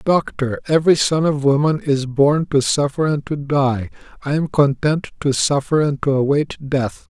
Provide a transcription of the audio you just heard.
Doctor, every son of woman is born to suffer and to die. I am content to suffer and to await death.